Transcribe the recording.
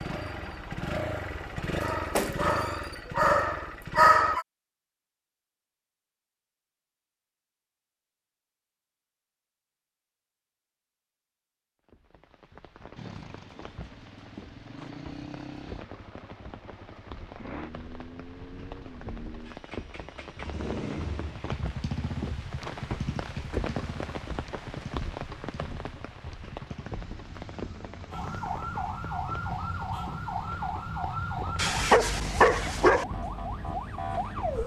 (no speech)